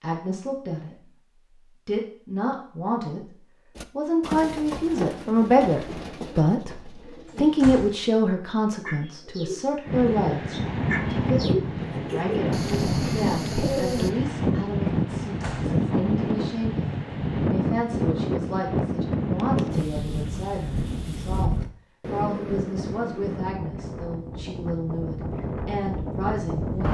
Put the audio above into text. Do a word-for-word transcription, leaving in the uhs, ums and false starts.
Agnes looked at it, did not want it, was inclined to refuse it from a beggar, but, thinking it would show her consequence to assert her rights, took it and drank it up. Now, as Louise out of conceit was a thing to be ashamed of, may fancy what she was like with such a quantity of it inside her, and saw it, for all her business was with Agnes, though she little knew it, and, rising,